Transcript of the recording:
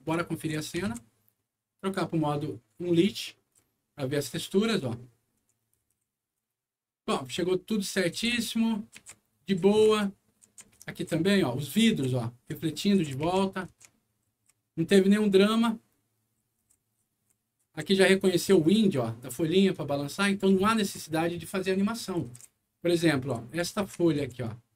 Bora conferir a cena. Trocar para o modo Unleash. Para ver as texturas, ó. Bom, chegou tudo certíssimo. De boa. Aqui também, ó, os vidros, ó, refletindo de volta. Não teve nenhum drama. Aqui já reconheceu o wind, ó, da folhinha para balançar, então não há necessidade de fazer animação. Por exemplo, ó, esta folha aqui, ó,